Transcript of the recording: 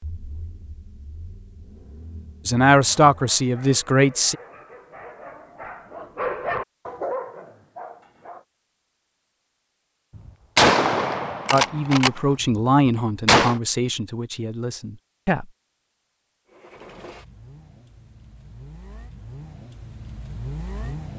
There's an aristocracy of this great city. Not even the approaching lion hunt and the conversation to which he had listened. Cap.